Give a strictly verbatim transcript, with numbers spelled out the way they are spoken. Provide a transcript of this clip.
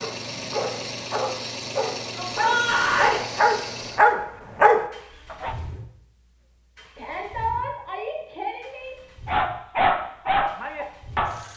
And someone, are you kidding me?